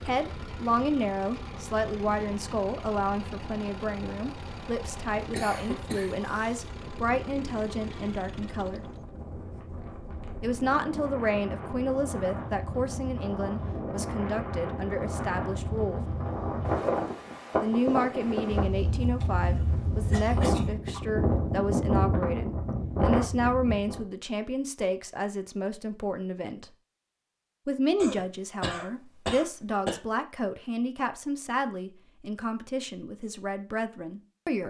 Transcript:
Head, long and narrow, slightly wider in skull, allowing for plenty of brain room. Lips tight without any flew, and eyes bright and intelligent and dark in color. It was not until the reign of Queen Elizabeth that coursing in England was conducted under established rule. The Newmarket meeting in 1805 was the next fixture that was inaugurated, and this now remains with the Champion Stakes as its most important event. With many judges, however, this dog's black coat handicaps him sadly in competition with his red brethren.